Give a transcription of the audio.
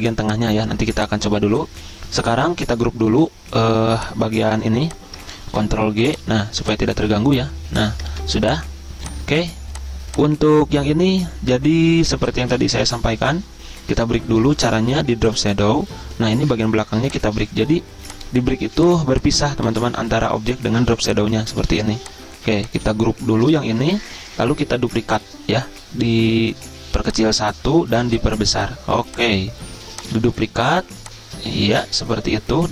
bagian tengahnya ya. Nanti kita akan coba dulu. Sekarang kita grup dulu bagian ini, Ctrl G. Nah, supaya tidak terganggu ya. Nah, sudah. Oke. Untuk yang ini, jadi seperti yang tadi saya sampaikan, kita break dulu caranya di drop shadow. Nah, ini bagian belakangnya kita break. Jadi di break itu berpisah teman-teman antara objek dengan drop shadow-nya seperti ini. Oke, kita grup dulu yang ini, lalu kita duplikat ya, diperkecil 1 dan diperbesar. Oke, diduplikat, iya seperti itu.